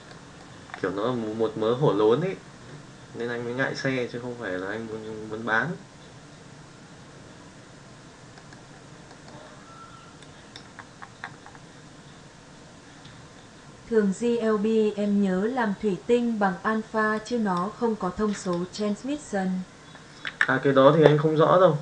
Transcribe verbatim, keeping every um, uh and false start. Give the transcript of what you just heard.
Kiểu nó là một mớ hổ lốn ấy, nên anh mới ngại xe chứ không phải là anh muốn, muốn bán. Thường giê lờ bê em nhớ làm thủy tinh bằng alpha chứ nó không có thông số transmission. À cái đó thì anh không rõ đâu.